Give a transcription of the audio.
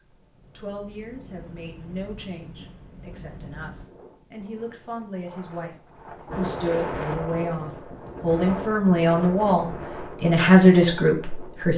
12 years have made no change, except in us. And he looked fondly at his wife, who stood a little way off, holding firmly on the wall, in a hazardous group, her